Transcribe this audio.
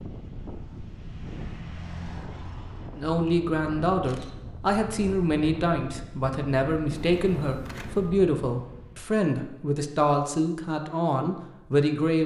Only granddaughter. I had seen her many times, but had never mistaken her for beautiful. Friend with his tall silk hat on, very grave